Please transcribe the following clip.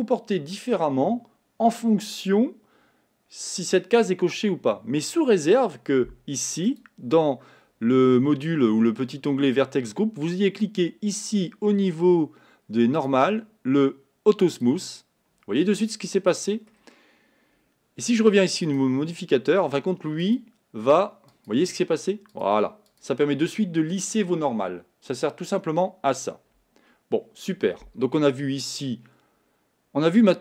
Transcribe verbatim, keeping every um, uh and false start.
comporter différemment en fonction si cette case est cochée ou pas. Mais sous réserve que, ici, dans le module ou le petit onglet Vertex Group, vous ayez cliqué ici au niveau des normales, le Auto Smooth. Vous voyez de suite ce qui s'est passé. Et si je reviens ici au niveau modificateur, en fin de compte, lui va... Vous voyez ce qui s'est passé? Voilà. Ça permet de suite de lisser vos normales. Ça sert tout simplement à ça. Bon, super. Donc on a vu ici... On a vu maintenant